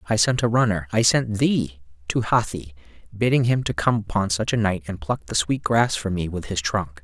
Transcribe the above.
I sent a runner, I sent thee, to Hathi, bidding him to come upon such a night and pluck the sweet grass for me with his trunk.